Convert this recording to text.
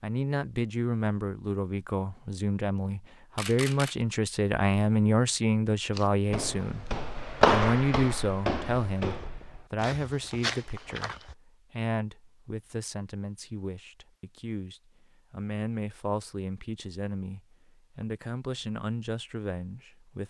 "I need not bid you remember, Ludovico," resumed Emily, "how very much interested I am in your seeing the Chevalier soon. And when you do so, tell him that I have received the picture, and with the sentiments he wished. Accused, a man may falsely impeach his enemy, and accomplish an unjust revenge with